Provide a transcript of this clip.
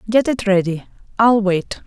Get it ready. I'll wait.